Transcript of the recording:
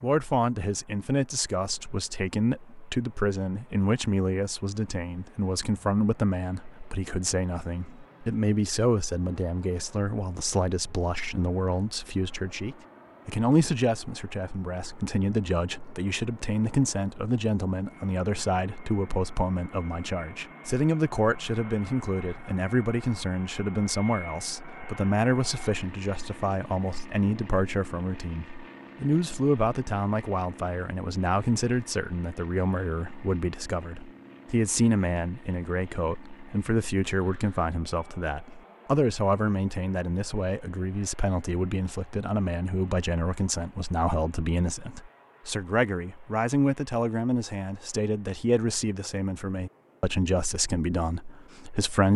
Lord Fawn, to his infinite disgust, was taken to the prison in which Melius was detained and was confronted with the man, but he could say nothing. "It may be so," said Madame Goesler, while the slightest blush in the world suffused her cheek. "I can only suggest, Mr. Chaffanbrass," continued the judge, "that you should obtain the consent of the gentleman on the other side to a postponement of my charge. Sitting of the court should have been concluded, and everybody concerned should have been somewhere else, but the matter was sufficient to justify almost any departure from routine." The news flew about the town like wildfire, and it was now considered certain that the real murderer would be discovered. He had seen a man in a grey coat, and for the future would confine himself to that. Others, however, maintained that in this way a grievous penalty would be inflicted on a man who, by general consent, was now held to be innocent. Sir Gregory, rising with the telegram in his hand, stated that he had received the same information. Such injustice can be done. His friends